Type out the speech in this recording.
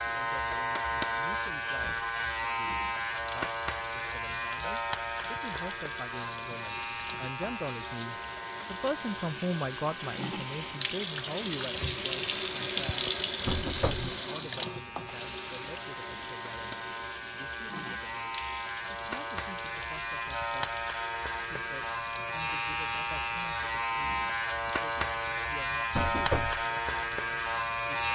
And Jan told me, the person from whom I got my information told me how you were employed and all the benefits you have that led to the picture gallery. It's not to think of the cost of that cost, he said, and to give it up as soon as it is free.